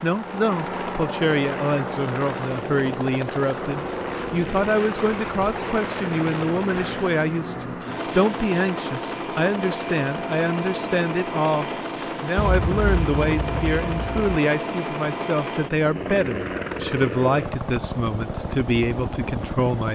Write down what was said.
No, no, Pulcheria Alexandrovna hurriedly interrupted. You thought I was going to cross-question you in the womanish way I used to. Don't be anxious. I understand it all. Now I've learned the ways here, and truly I see for myself that they are better. I should have liked at this moment to be able to control myself.